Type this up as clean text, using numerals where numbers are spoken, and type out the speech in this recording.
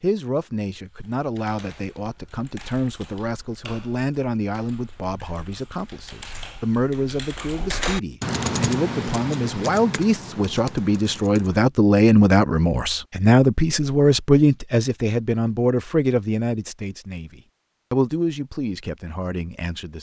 His rough nature could not allow that they ought to come to terms with the rascals who had landed on the island with Bob Harvey's accomplices, the murderers of the crew of the Speedy, and he looked upon them as wild beasts which ought to be destroyed without delay and without remorse. And now the pieces were as brilliant as if they had been on board a frigate of the United States Navy. "I will do as you please, Captain Harding," answered the